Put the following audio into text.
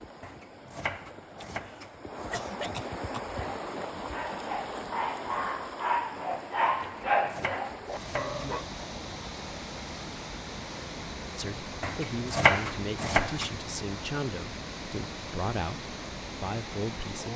Answered that he was going to make a petition to King Chando, who brought out 5 gold pieces